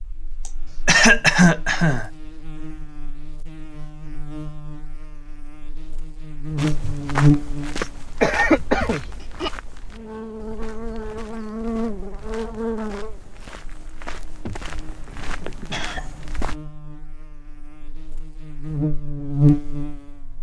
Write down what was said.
(no speech)